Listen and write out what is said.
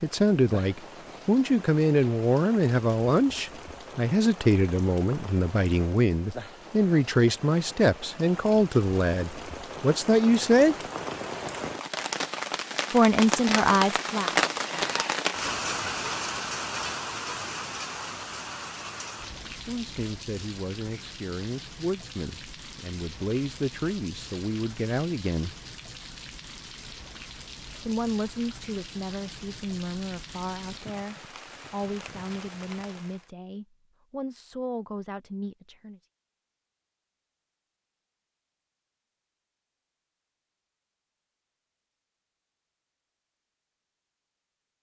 It sounded like, "Won't you come in and warm and have a lunch?" I hesitated a moment in the biting wind, then retraced my steps and called to the lad. "What's that you said?" For an instant her eyes flashed. Instinct said he was an experienced woodsman and would blaze the trees so we would get out again. When one listens to its never-ceasing murmur of far out there, always sounding at midnight or midday, one's soul goes out to meet eternity.